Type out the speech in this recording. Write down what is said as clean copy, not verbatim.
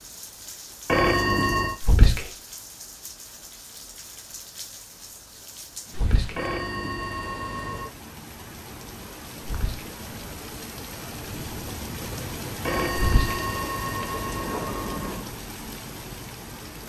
Poblisky. Poblisky.